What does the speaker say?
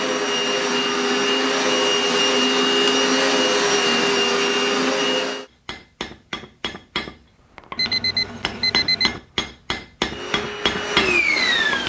(no speech)